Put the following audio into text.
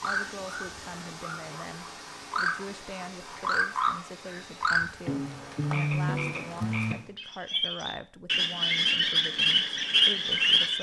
All the girls who had come had been there then. The Jewish band with fiddles and zithers had come too, and at last the long-expected cart had arrived with the wines and provisions.